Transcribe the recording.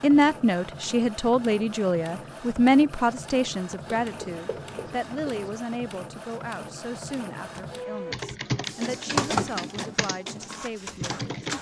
In that note she had told Lady Julia, with many protestations of gratitude, that Lily was unable to go out so soon after her illness, and that she herself was obliged to stay with Lily.